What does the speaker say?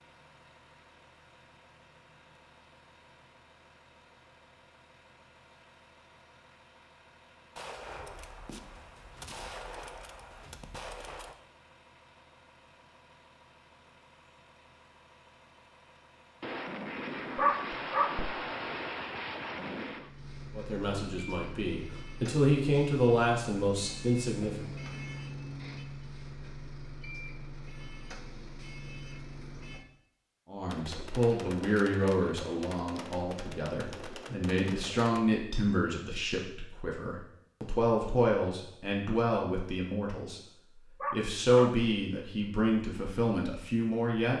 What their messages might be, until he came to the last and most insignificant. Arms pulled the weary rowers along all together, and made the strong-knit timbers of the ship to quiver. 12 toils, and dwell with the immortals, if so be that he bring to fulfillment a few more yet,